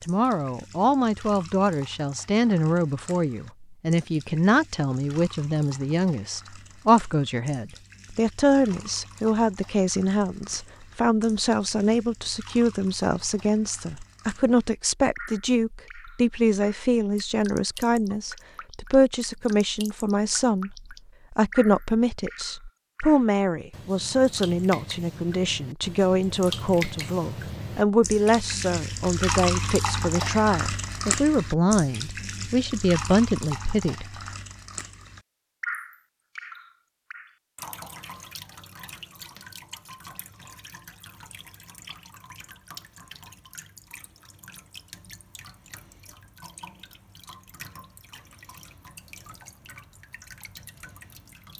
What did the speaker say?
Tomorrow, all my 12 daughters shall stand in a row before you, and if you cannot tell me which of them is the youngest, off goes your head." The attorneys, who had the case in hands, found themselves unable to secure themselves against her. I could not expect the Duke, deeply as I feel his generous kindness, to purchase a commission for my son. I could not permit it. Poor Mary was certainly not in a condition to go into a court of law, and would be less so on the day fixed for the trial. If we were blind, we should be abundantly pitied.